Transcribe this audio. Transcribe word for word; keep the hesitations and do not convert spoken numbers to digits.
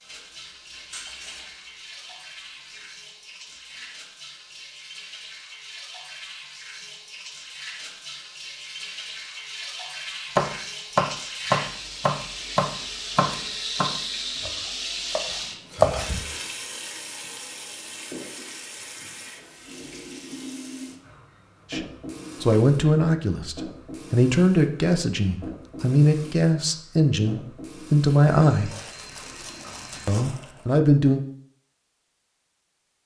So I went to an oculist, and he turned a gasogene, I mean a gas engine, into my eye. Well, and I've been doing